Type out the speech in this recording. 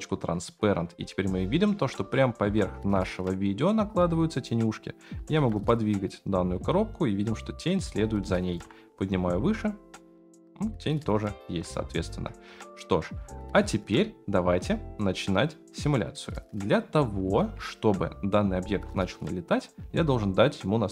Transparent. И теперь мы видим то, что прямо поверх нашего видео накладываются тенюшки. Я могу подвигать данную коробку и видим, что тень следует за ней. Поднимаю выше, тень тоже есть, соответственно. Что ж, а теперь давайте начинать симуляцию. Для того, чтобы данный объект начал не летать, я должен дать ему